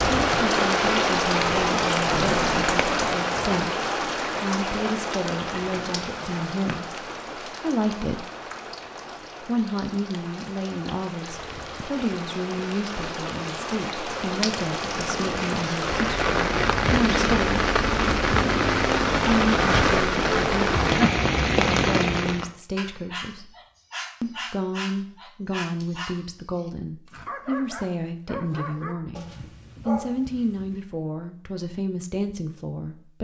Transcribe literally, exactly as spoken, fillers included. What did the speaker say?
Some circumstances may arise when a girl suggests to accept and the boy is fitting a no jacket kind of mood. I liked it. One hot evening, late in August, Toby was reading a newspaper on the street and read that it was smitten under a peach tree, and I was hooked. Then I heard of the Bluebird, and the girl names the stagecoaches. Gone, gone with Phoebes the Golden. Never say I didn't give you warning. In seventeen ninety-four 'twas a famous dancing floor,